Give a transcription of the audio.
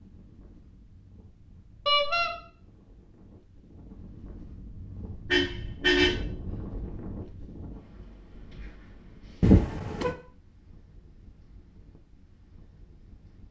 (no speech)